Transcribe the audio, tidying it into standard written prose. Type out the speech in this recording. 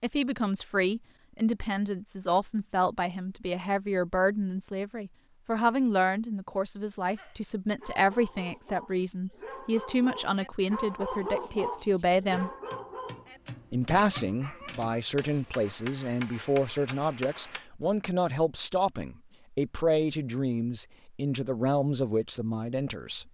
If he becomes free, independence is often felt by him to be a heavier burden than slavery, for having learned in the course of his life to submit to everything except reason, he is too much unacquainted with her dictates to obey them. In passing by certain places and before certain objects, one cannot help stopping, a prey to dreams into the realms of which the mind enters.